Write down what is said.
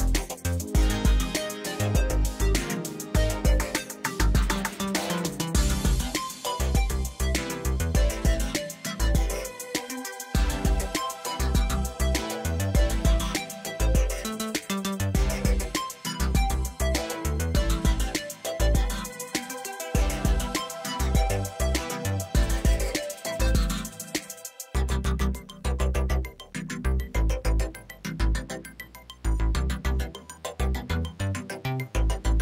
(no speech)